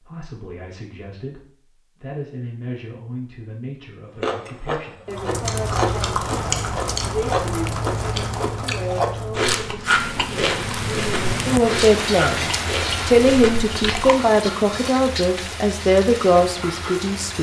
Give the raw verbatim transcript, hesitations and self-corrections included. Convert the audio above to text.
Possibly, I suggested. That is in a measure owing to the nature of their occupation. Of their plan, telling him to keep them by the crocodile drift as there the grass was good and sweet.